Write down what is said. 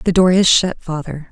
The door is shut, Father.